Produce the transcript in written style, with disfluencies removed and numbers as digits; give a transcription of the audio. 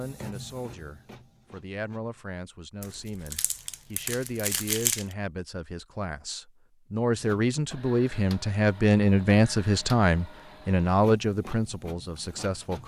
and a soldier, for the Admiral of France was no seaman, he shared the ideas and habits of his class. Nor is there reason to believe him to have been in advance of his time in a knowledge of the principles of successful